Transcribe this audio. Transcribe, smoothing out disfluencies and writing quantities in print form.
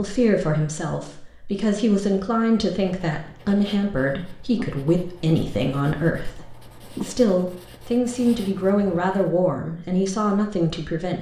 fear for himself, because he was inclined to think that, unhampered, he could whip anything on earth. Still, things seemed to be growing rather warm, and he saw nothing to prevent